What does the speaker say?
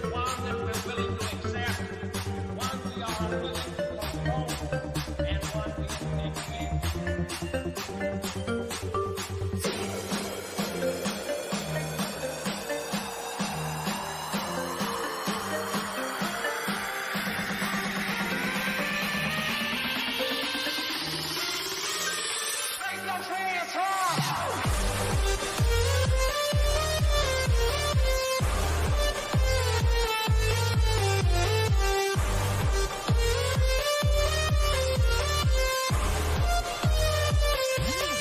one that we're willing to accept, one we are unwilling to postpone, and one we intend to